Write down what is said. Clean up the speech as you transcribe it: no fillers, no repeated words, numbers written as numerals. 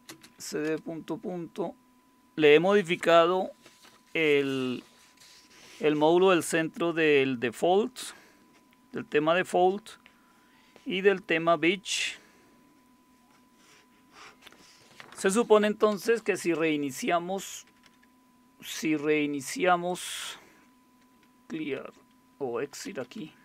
cd punto, le he modificado el módulo del centro del default, del tema default y del tema beach. Se supone entonces que si reiniciamos clear o exit aquí,